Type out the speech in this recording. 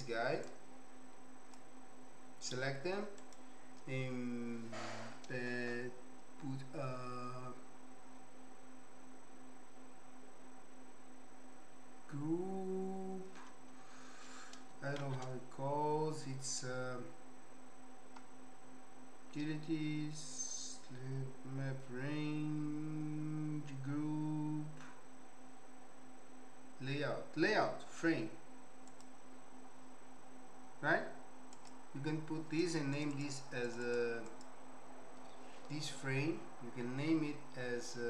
guy, select them, and put a group. I don't know how it calls. It's utilities, map range, group, layout frame, right? You can put this and name this as this frame. You can name it as